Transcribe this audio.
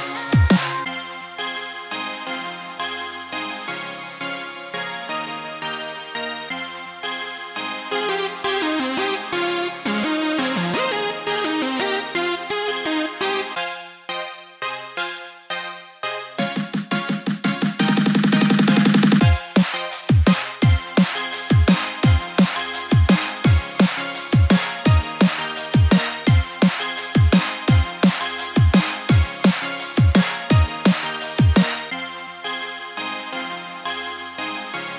(no speech)